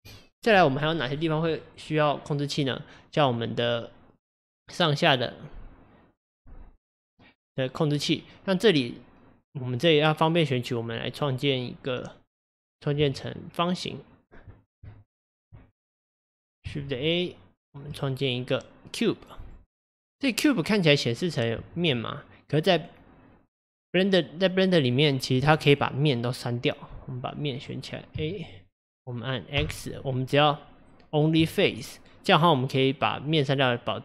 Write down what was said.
再来，我们还有哪些地方会需要控制器呢？像我们的上下的控制器，像这里我们这里要方便选取，我们来创建成方形 ，Shift A， 我们创建一个 Cube。这 Cube 看起来显示成面嘛，可是在 Blender 里面，其实它可以把面都删掉。我们把面选起来 ，A， 我们按 X， 我们只要 Only Face， 这样的话我们可以把面删掉，保